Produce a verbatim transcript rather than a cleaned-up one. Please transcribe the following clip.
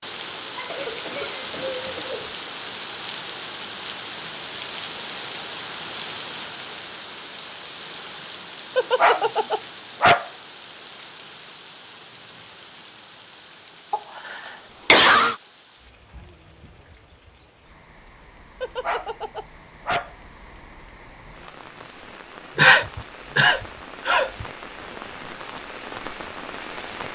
(no speech)